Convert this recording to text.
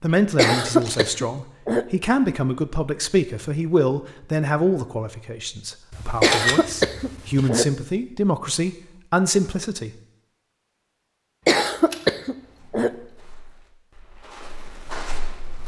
The mental element is also strong. He can become a good public speaker, for he will then have all the qualifications: a powerful voice, human sympathy, democracy, and simplicity.